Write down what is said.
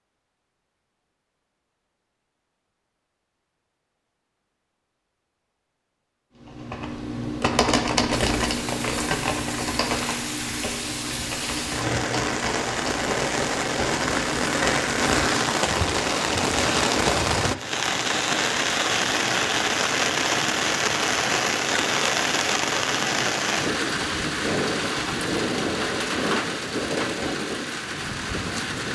(no speech)